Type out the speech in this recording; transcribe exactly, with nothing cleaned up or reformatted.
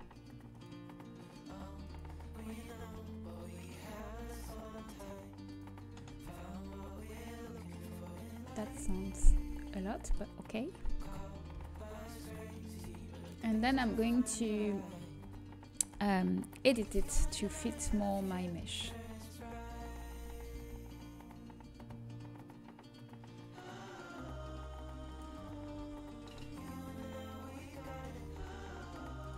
That sounds a lot, but okay. And then I'm going to um, edit it to fit more my mesh.